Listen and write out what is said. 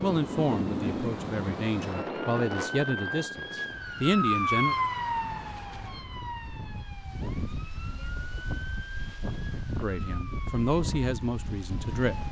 Well informed of the approach of every danger, while it is yet at a distance, the Indian general... separate him from those he has most reason to dread.